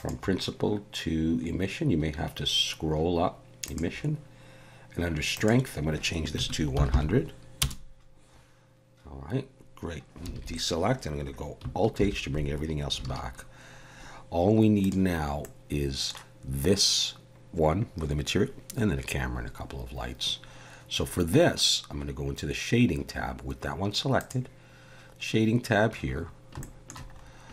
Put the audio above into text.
from principal to emission. You may have to scroll up emission. And under strength, I'm going to change this to 100. All right, great. Deselect, and I'm going to go Alt-H to bring everything else back. All we need now is this one with a material, and then a camera and a couple of lights. So for this, I'm going to go into the Shading tab with that one selected. Shading tab here.